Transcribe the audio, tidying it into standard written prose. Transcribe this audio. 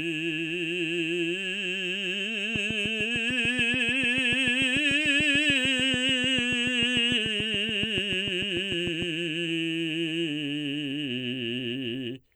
(no speech)